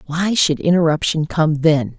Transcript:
Why should interruption come then?